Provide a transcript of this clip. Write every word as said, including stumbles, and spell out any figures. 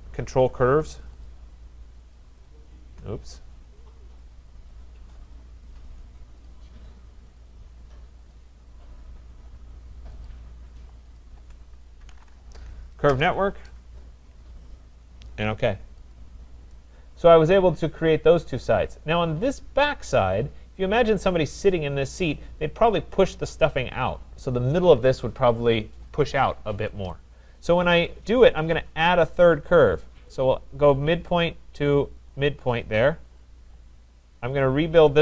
control curves. Oops. Curve network, and OK. So I was able to create those two sides. Now on this back side, if you imagine somebody sitting in this seat, they'd probably push the stuffing out. So the middle of this would probably push out a bit more. So when I do it, I'm going to add a third curve. So we'll go midpoint to midpoint there. I'm going to rebuild this.